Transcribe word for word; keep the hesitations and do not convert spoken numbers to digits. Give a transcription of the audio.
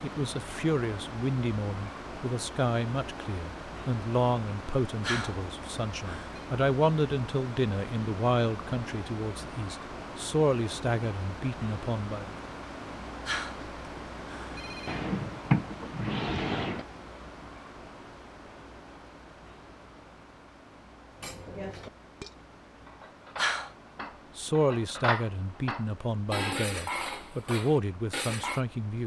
It was a furious, windy morning, with a sky much clearer, and long and potent intervals of sunshine, and I wandered until dinner in the wild country towards the east, sorely staggered and beaten upon by sorely staggered and beaten upon by the gale, but rewarded with some striking views.